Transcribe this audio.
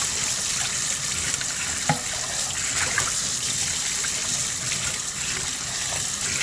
(no speech)